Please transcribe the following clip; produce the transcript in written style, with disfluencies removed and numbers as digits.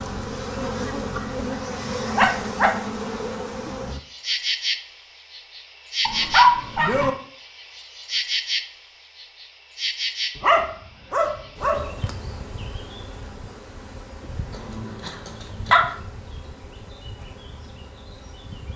Beautiful.